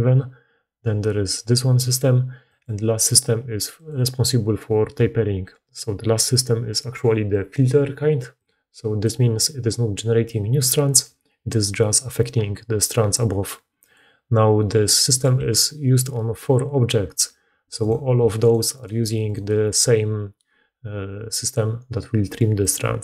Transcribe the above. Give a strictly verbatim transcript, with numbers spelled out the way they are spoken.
Then there is this one system, and the last system is responsible for tapering. So the last system is actually the filter kind. So this means it is not generating new strands, it is just affecting the strands above. Now this system is used on four objects, so all of those are using the same uh, system that will trim the strands.